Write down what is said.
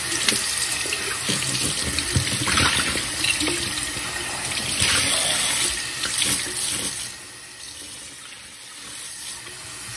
(no speech)